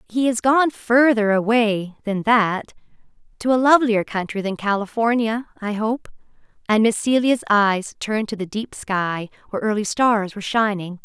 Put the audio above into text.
He has gone further away than that, to a lovelier country than California, I hope." And Miss Celia's eyes turned to the deep sky where early stars were shining.